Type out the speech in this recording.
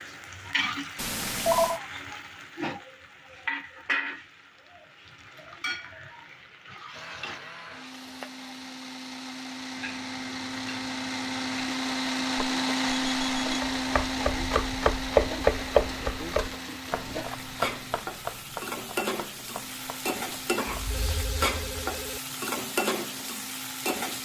(no speech)